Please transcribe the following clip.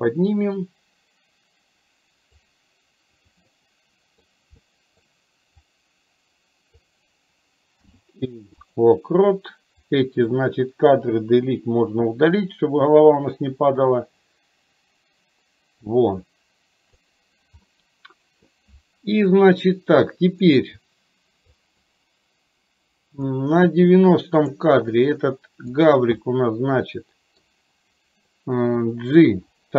поднимем. И окрот. Эти, значит, кадры delete можно удалить, чтобы голова у нас не падала. Вон. И, значит, так, теперь на 90-м кадре этот гаврик у нас, значит, G.